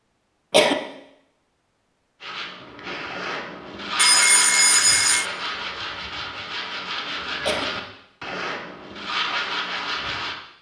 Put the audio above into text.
(no speech)